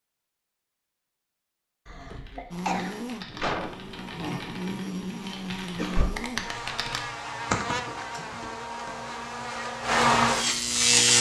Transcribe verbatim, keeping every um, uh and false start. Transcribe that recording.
(no speech)